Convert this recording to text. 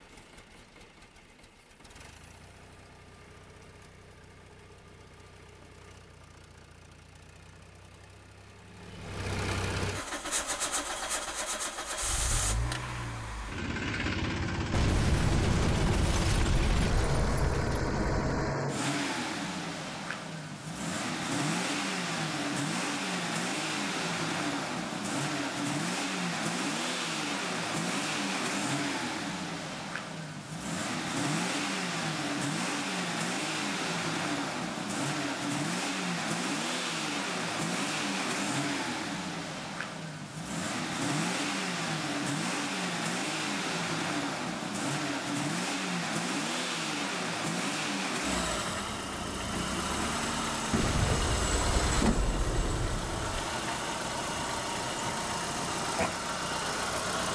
(no speech)